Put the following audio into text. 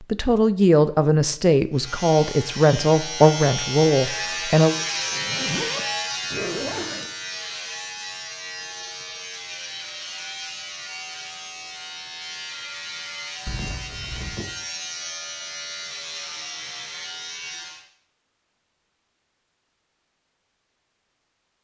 The total yield of an estate was called its rental or rent roll, and